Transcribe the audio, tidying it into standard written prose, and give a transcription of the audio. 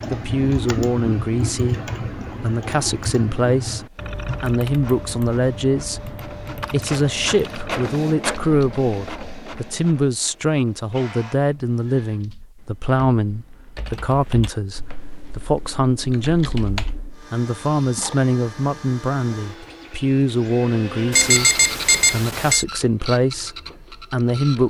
The pews are worn and greasy, and the cassocks in place, and the hymn books on the ledges. It is a ship with all its crew aboard, the timbers strain to hold the dead and the living, the ploughmen, the carpenters, the fox-hunting gentlemen, and the farmers smelling of mutton brandy. Pews are worn and greasy, and the cassocks in place, and the hymn book